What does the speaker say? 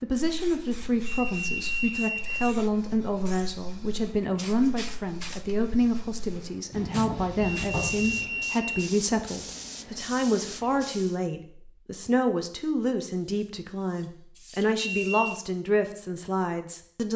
The position of the three provinces, Utrecht, Gelderland and Overijssel, which had been overrun by the French at the opening of hostilities and held by them ever since, had to be resettled. The time was far too late, the snow was too loose and deep to climb, and I should be lost in drifts and slides.